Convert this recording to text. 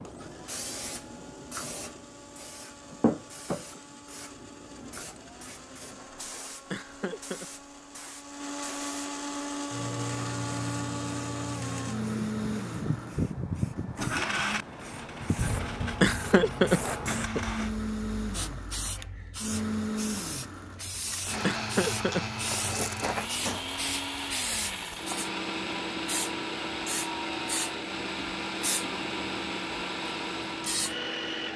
(no speech)